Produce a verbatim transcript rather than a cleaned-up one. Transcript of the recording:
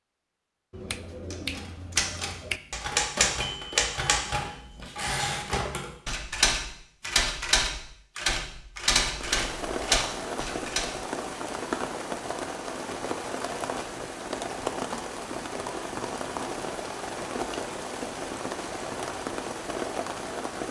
(no speech)